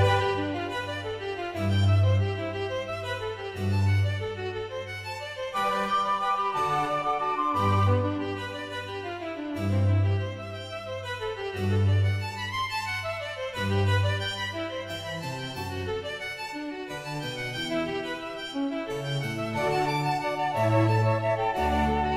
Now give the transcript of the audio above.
(no speech)